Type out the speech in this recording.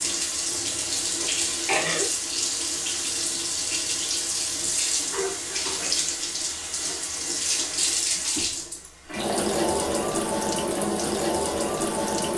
(no speech)